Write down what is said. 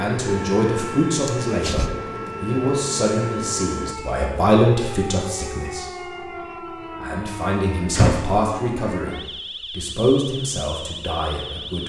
and to enjoy the fruits of his labor, he was suddenly seized by a violent fit of sickness, and finding himself past recovery, disposed himself to die a good